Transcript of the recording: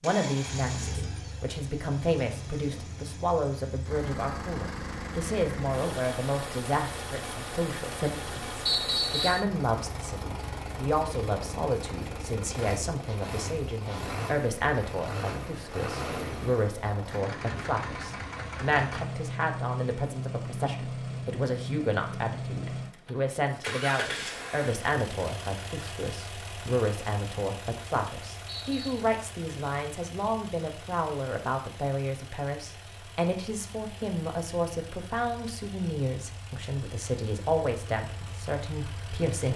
One of these, Nancy, which has become famous, produced the swallows of the bridge of Arcola. This is, moreover, the most disastrous of social symptoms. The gamin loves the city. He also loves solitude, since he has something of the sage in him. Urbis amator, like Fuscus. Ruris amator, like Flaccus. The man kept his hat on in the presence of a procession. It was a Huguenot attitude. He was sent to the galleys. Urbis amator, like Fuscus. Ruris amator, like Flaccus. He who writes these lines has long been a prowler about the barriers of Paris, and it is for him a source of profound souvenirs. Function with the city is always stamped with a certain piercing